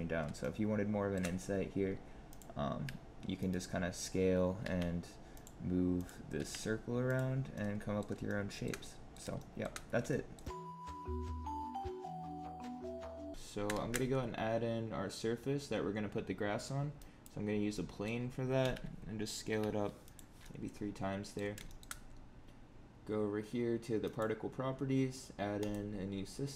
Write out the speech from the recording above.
down. So if you wanted more of an insight here, you can just kind of scale and move this circle around and come up with your own shapes. So yeah, that's it. So I'm gonna go and add in our surface that we're gonna put the grass on. So I'm gonna use a plane for that and just scale it up maybe 3 times there. Go over here to the particle properties, add in a new system.